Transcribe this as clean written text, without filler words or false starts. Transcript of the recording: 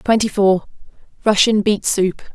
24. Russian beet soup.